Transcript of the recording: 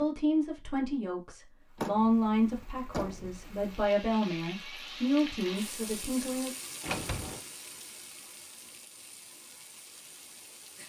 Full teams of 20 yokes, long lines of pack horses led by a bell mare, mule teams with a tinkling of...